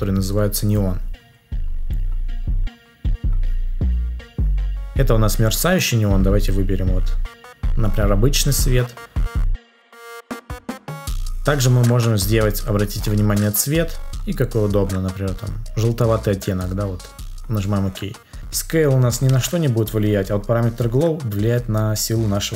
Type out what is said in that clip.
который называется неон. Это у нас мерцающий неон. Давайте выберем вот, например, обычный свет. Также мы можем сделать, обратите внимание, цвет и какой удобно, например, там желтоватый оттенок, да, вот нажимаем ОК. Scale у нас ни на что не будет влиять, а вот параметр Glow влияет на силу нашего